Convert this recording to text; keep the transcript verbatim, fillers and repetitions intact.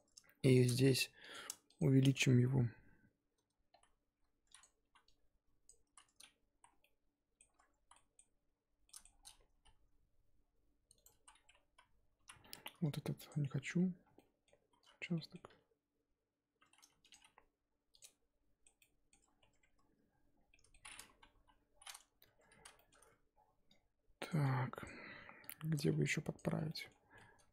И здесь увеличим его. Вот этот не хочу участок. Так, где бы еще подправить?